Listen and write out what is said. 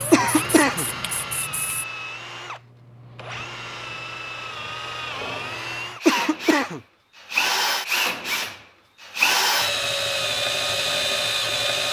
(no speech)